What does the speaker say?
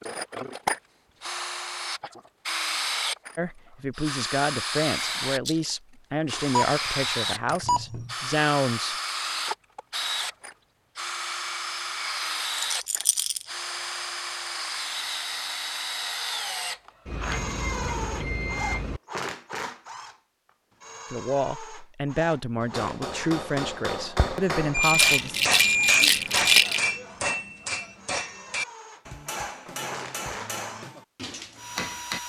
If it pleases God, the fence, or at least I understand the architecture of the houses. Zounds. The wall, and bowed to Mordaunt with true French grace. It would have been impossible to...